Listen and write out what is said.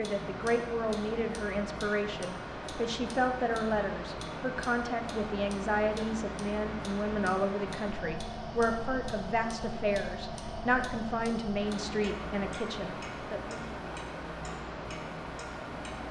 that the great world needed her inspiration, but she felt that her letters, her contact with the anxieties of men and women all over the country, were a part of vast affairs, not confined to Main Street and a kitchen.